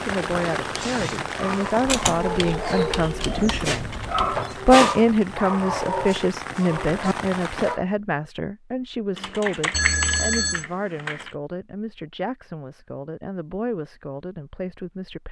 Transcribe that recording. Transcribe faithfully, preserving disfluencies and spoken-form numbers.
from the boy out of charity, and without a thought of being unconstitutional. But in had come this officious nimpet and upset the headmaster, and she was scolded, and Missus Varden was scolded, and Mister Jackson was scolded, and the boy was scolded and placed with Mister